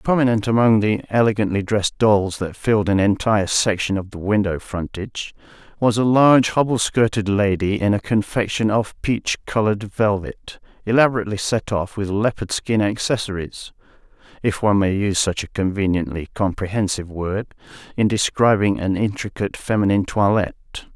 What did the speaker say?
Prominent among the elegantly dressed dolls that filled an entire section of the window frontage was a large hobble-skirted lady in a confection of peach-coloured velvet, elaborately set off with leopard skin accessories, if one may use such a conveniently comprehensive word in describing an intricate feminine toilette.